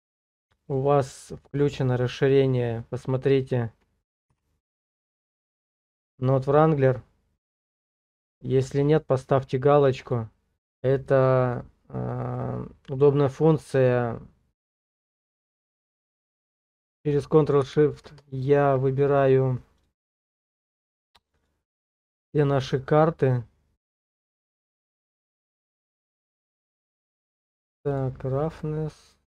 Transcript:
у вас включено расширение, посмотрите, Not Wrangler. Если нет, поставьте галочку. Это удобная функция. Через Ctrl-Shift я выбираю все наши карты. Так, Roughness.